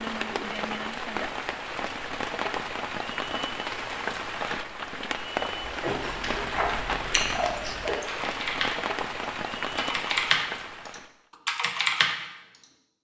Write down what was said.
nunggu UDM-nya nanti tanda.